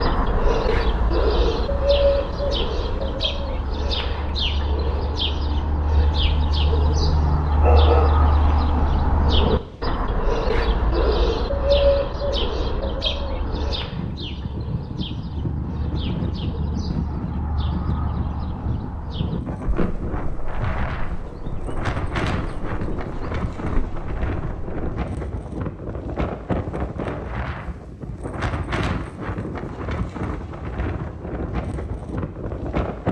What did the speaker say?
(no speech)